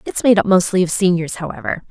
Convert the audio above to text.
It's made up mostly of seniors, however.